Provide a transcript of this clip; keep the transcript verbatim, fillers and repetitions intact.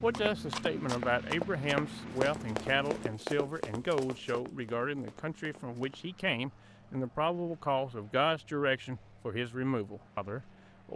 What does the statement about Abraham's wealth in cattle and silver and gold show regarding the country from which he came and the probable cause of God's direction for his removal? Father,